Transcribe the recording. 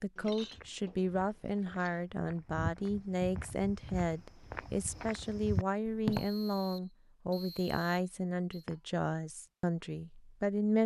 The coat should be rough and hard on body, legs, and head, especially wiry and long over the eyes and under the jaws. But in